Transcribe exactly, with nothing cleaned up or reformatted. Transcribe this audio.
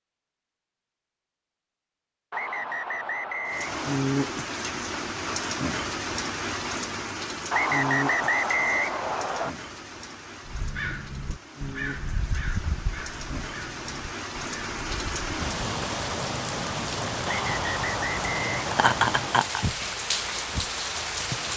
(no speech)